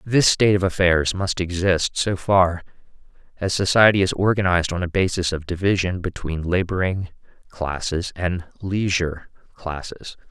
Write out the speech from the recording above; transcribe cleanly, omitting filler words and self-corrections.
This state of affairs must exist so far as society is organized on a basis of division between laboring classes and leisure classes.